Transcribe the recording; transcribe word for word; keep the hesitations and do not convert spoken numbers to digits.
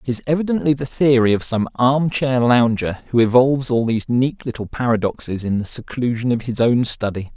is evidently the theory of some armchair lounger who evolves all these neat little paradoxes in the seclusion of his own study.